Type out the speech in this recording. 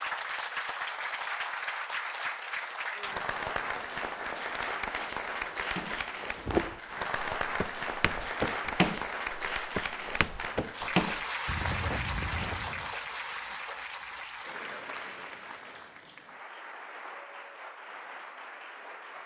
(no speech)